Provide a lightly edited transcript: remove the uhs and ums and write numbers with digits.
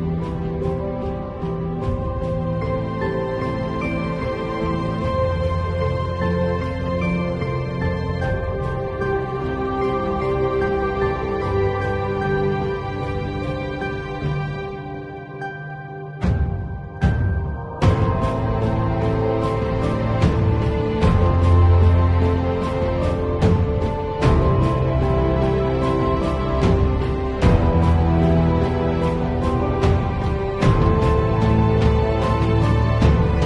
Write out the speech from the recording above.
(no speech)